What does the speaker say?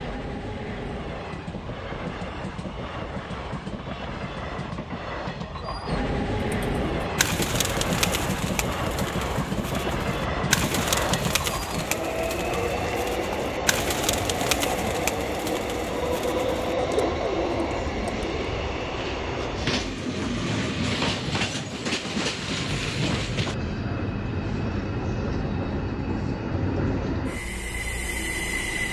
(no speech)